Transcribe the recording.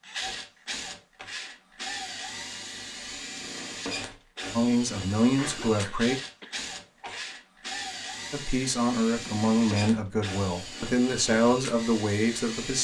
Longings of millions who have prayed of peace on earth among men of good will. Within the sounds of the waves of the Pacific,